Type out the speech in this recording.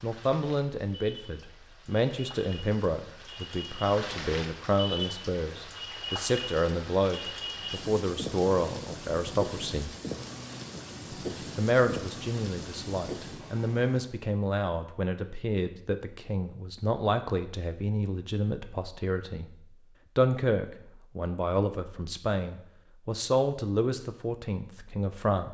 Northumberland and Bedford, Manchester and Pembroke would be proud to bear the crown and the spurs, the sceptre and the globe, before the restorer of aristocracy. The marriage was generally disliked, and the murmurs became loud when it appeared that the king was not likely to have any legitimate posterity. Dunkirk, won by Oliver from Spain, was sold to Louis XIV, King of France.